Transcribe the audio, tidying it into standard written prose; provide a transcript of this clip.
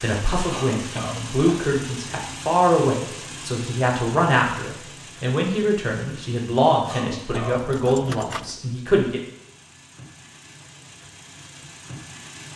Then a puff of wind blew Curdken's cat far away, so that he had to run after her. And when he returned, she had long finished putting up her golden locks, and he couldn't get